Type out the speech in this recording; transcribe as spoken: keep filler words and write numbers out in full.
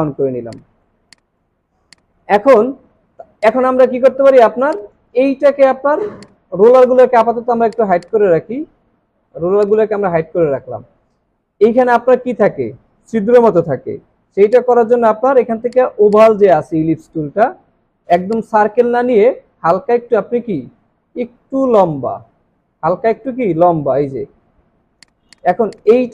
On করে নিলাম। এখন এখন আমরা কি করতে পারি, আপনার এইটাকে আপনার রোলারগুলোকে আপাতত আমরা একটু হাইড করে রাখি, রোলারগুলোকে আমরা হাইড করে রাখলাম। এইখানে আপনার কি থাকে, ছিদ্রের মতো থাকে, সেইটা করার জন্য আপনার এখান থেকে ওভাল যে আছে ইলিপস টুলটা একদম সার্কেল না নিয়ে হালকা একটু আপনি কি একটু লম্বা, হালকা একটু কি লম্বা, এই যে এখন এই